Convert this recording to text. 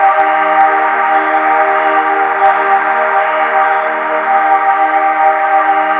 (no speech)